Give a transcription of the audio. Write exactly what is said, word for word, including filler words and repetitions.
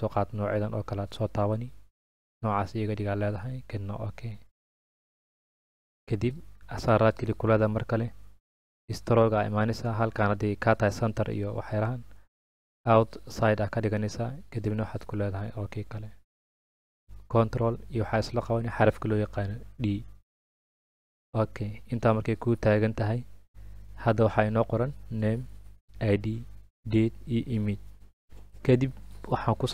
soo qaad noocadan oo kala soo taabani noocaas iyaga dhiga leedahay kana okay kadib asaaraad kali kulada mar kale stroga imaanaysa halkaan hadii ka tahay center iyo waxyarahan outside ka dhiganaysa kadibna waxaad ku leedahay okay kale control iyo waxa isla qaban xarafka loo yaqaan d okay inta markay ku taagan tahay hada waxa inoo qoran name id date iyo image kadib waxaan ku